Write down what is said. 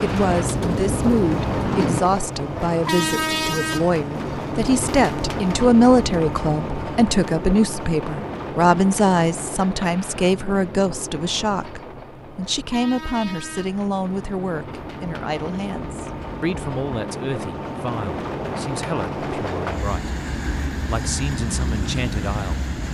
It was in this mood, exhausted by a visit to his lawyer, that he stepped into a military club and took up a newspaper. Robin's eyes sometimes gave her a ghost of a shock when she came upon her sitting alone with her work in her idle hands. Freed from all that's earthy, vile, seems Helen pure and bright, like scenes in some enchanted isle,